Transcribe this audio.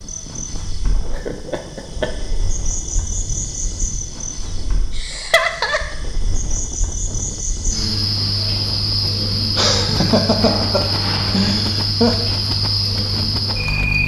(no speech)